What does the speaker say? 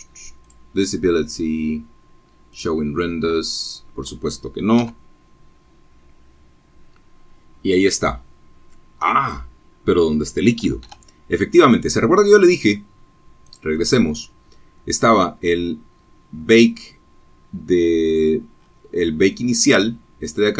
Visibility, Showing Renders, por supuesto que no. Y ahí está. Ah, pero ¿dónde está el líquido? Efectivamente, ¿se recuerda que yo le dije? Regresemos. Estaba el bake inicial, este de acá.